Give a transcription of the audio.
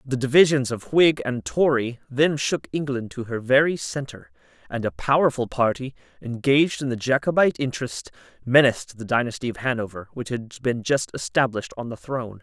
The divisions of Whig and Tory then shook England to her very centre, and a powerful party, engaged in the Jacobite interest, menaced the dynasty of Hanover, which had been just established on the throne.